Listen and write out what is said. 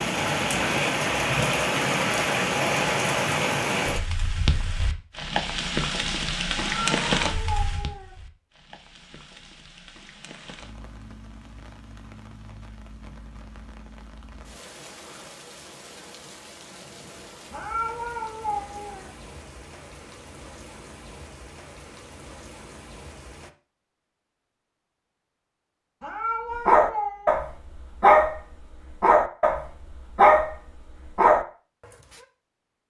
(no speech)